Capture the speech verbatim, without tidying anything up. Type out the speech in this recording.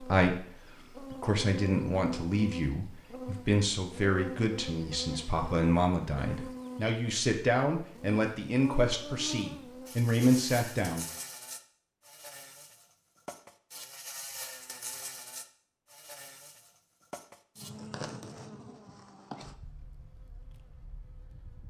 I, of course, I didn't want to leave you. You've been so very good to me since Papa and Mama died. Now you sit down and let the inquest proceed. And Raymond sat down.